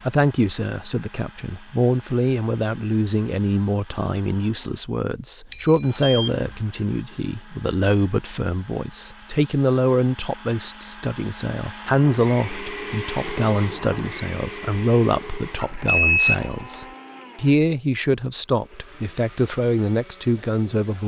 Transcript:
"I thank you, sir," said the captain, mournfully, and without losing any more time in useless words. "Shorten sail there," continued he, with a low but firm voice. "Take in the lower and topmost studding sail. Hands aloft, you top-gallant studding sails, and roll up the top-gallant sails." Here he should have stopped, the effect of throwing the next 2 guns overboard